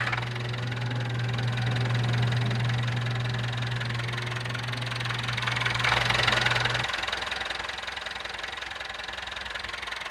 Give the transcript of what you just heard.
(no speech)